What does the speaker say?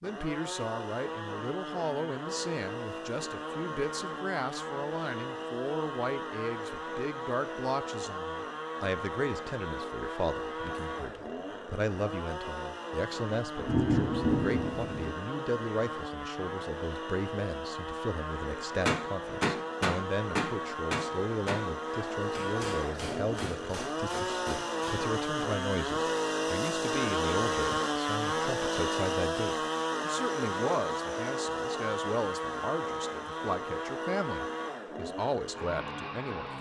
Then Peter saw right in a little hollow in the sand, with just a few bits of grass for a lining, 4 white eggs with big dark blotches on them. I have the greatest tenderness for your father, the king heard. But I love you, Antonio. The excellent aspect of the troops and the great quantity of new deadly rifles on the shoulders of those brave men seem to fill him with an ecstatic confidence. Now and then a coach rolls slowly along the disjointed roadway as the cows of a competition sleep. But to return to my noises, there used to be in the old days a sound of trumpets outside that gate. He certainly was the handsomest as well as the largest of the Flycatcher family. He was always glad to do anyone